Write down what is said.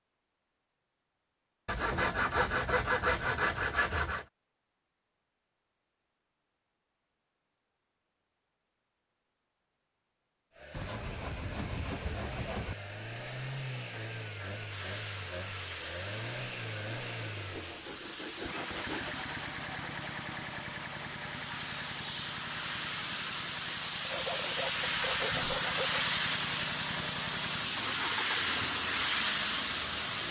(no speech)